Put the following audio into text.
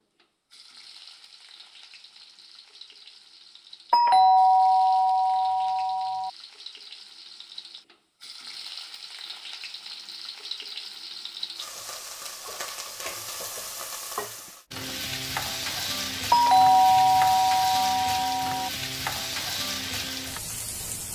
(no speech)